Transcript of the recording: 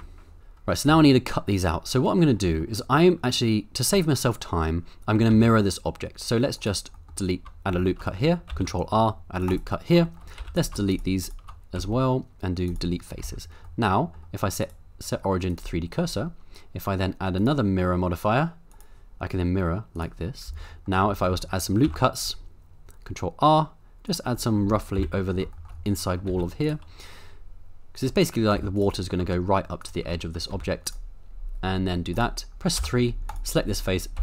Right, so now I need to cut these out. So what I'm going to do is I'm actually, to save myself time, I'm going to mirror this object. So let's just delete, add a loop cut here, Control R, add a loop cut here. Let's delete these as well and do delete faces. Now, if I set origin to 3D cursor, if I then add another mirror modifier, I can then mirror like this. Now, if I was to add some loop cuts, Control R, just add some roughly over the inside wall of here. Because it's basically like the water is going to go right up to the edge of this object, and then do that, press 3, select this face,